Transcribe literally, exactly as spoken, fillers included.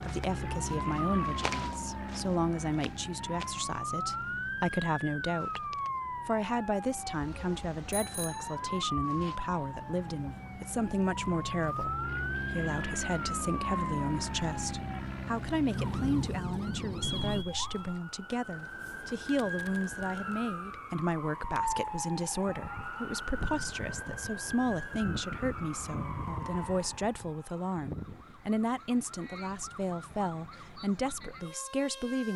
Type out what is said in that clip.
of the efficacy of my own vigilance, so long as I might choose to exercise it, I could have no doubt, for I had by this time come to have a dreadful exultation in the new power that lived in me. It's something much more terrible. He allowed his head to sink heavily on his chest. How could I make it plain to Alan and Teresa that I wished to bring them together, to heal the wounds that I had made? And my work basket was in disorder. It was preposterous that so small a thing should hurt me so, called in a voice dreadful with alarm. And in that instant the last veil fell, and desperately, scarce believing